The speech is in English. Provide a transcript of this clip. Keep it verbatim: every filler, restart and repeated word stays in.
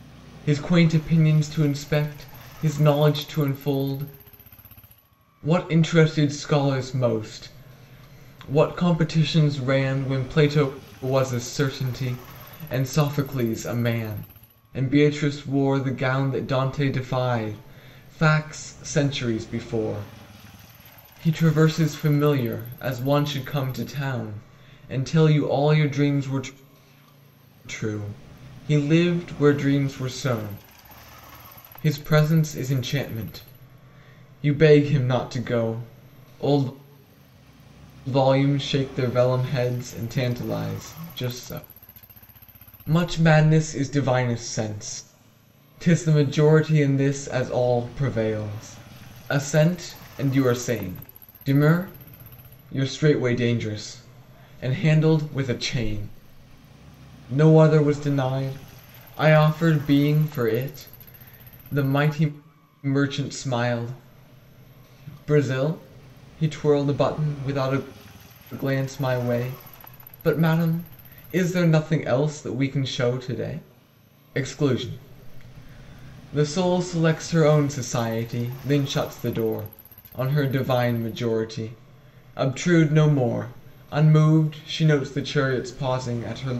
His quaint opinions to inspect, His knowledge to unfold. What interested scholars most? What competitions ran When Plato was a certainty, And Sophocles a man, And Beatrice wore the gown that Dante defied, facts centuries before. He traverses familiar, As one should come to town, And tell you all your dreams were tr true. He lived where dreams were sown. His presence is enchantment. You beg him not to go. Old volumes shake their vellum heads And tantalize, just so. Much madness is divinest sense. 'Tis the majority in this, as all prevails. Assent, and you are sane. Demur, you're straightway dangerous, And handled with a chain. No other was denied. I offered being for it. The mighty merchant smiled. Brazil? He twirled a button without a glance my way. But, madam, is there nothing else that we can show today? Exclusion. The soul selects her own society, Then shuts the door On her divine majority. Obtrude no more. Unmoved, she notes the chariots pausing At her